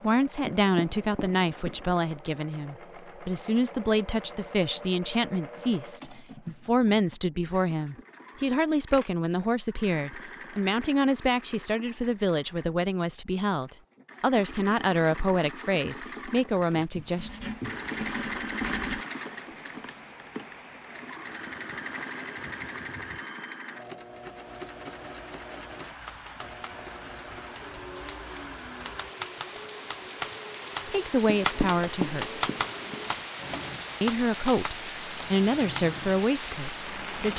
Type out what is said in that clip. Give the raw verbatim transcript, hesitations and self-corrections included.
Warren sat down and took out the knife which Bella had given him. But as soon as the blade touched the fish, the enchantment ceased, and four men stood before him. He had hardly spoken when the horse appeared, and mounting on his back she started for the village where the wedding was to be held. Others cannot utter a poetic phrase, make a romantic gesture. Takes away its power to hurt. Made her a coat, and another served for a waistcoat.